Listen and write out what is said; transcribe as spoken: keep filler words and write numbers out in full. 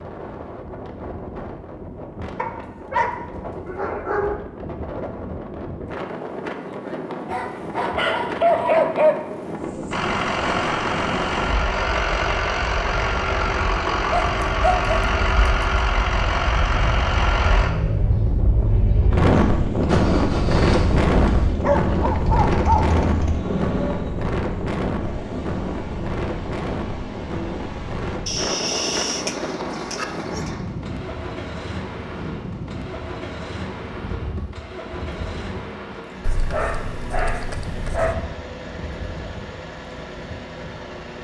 (no speech)